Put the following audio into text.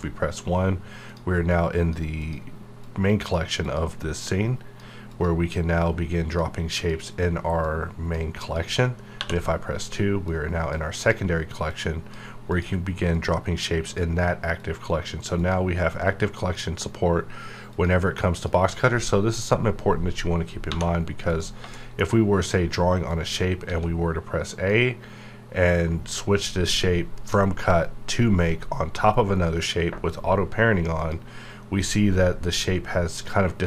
we press 1, we're now in the main collection of this scene, where we can now begin dropping shapes in our main collection. And if I press 2, we are now in our secondary collection, where you can begin dropping shapes in that active collection. So now we have active collection support whenever it comes to box cutters. So this is something important that you want to keep in mind, because if we were, say, drawing on a shape and we were to press A and switch this shape from cut to make on top of another shape with auto parenting on, we see that the shape has kind of